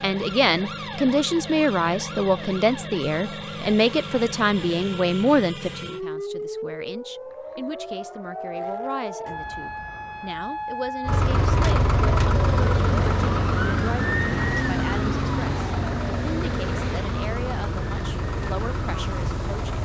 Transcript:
And again, conditions may arise that will condense the air and make it for the time being weigh more than 15 pounds to the square inch, in which case the mercury will rise in the tube. Now, it was an escaped slave who had come from Virginia in a dry dock by Adams Express, which indicates that an area of a much lower pressure is approaching.